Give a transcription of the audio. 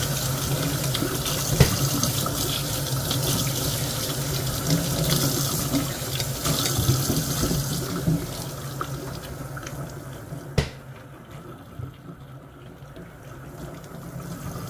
(no speech)